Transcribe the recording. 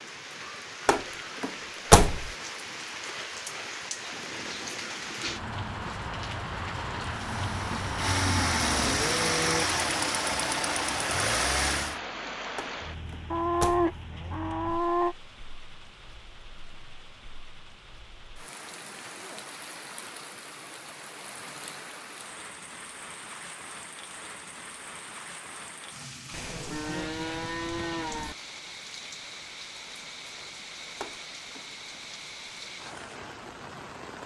(no speech)